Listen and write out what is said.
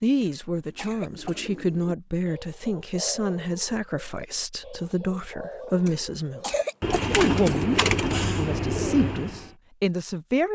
These were the charms which he could not bear to think his son had sacrificed to the daughter of Mrs. Miller. "My woman, who has deceived us in the severest